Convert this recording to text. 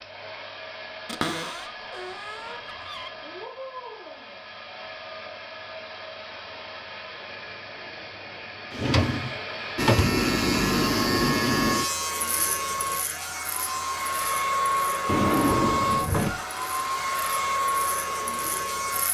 (no speech)